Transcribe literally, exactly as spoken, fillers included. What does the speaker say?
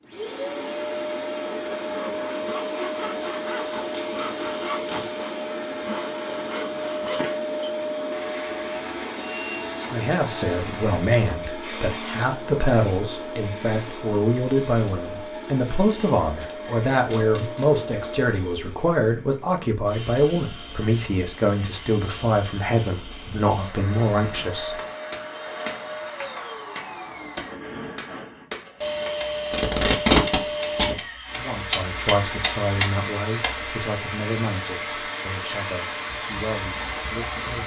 I have said, well manned, that half the pedals, in fact, were wielded by women, and the post of honor, or that where most dexterity was required, was occupied by a woman. Prometheus going to steal the fire from heaven would not have been more anxious. Once I tried to get fire in that way, but I could never manage it, so the shadow, she rose, looked at me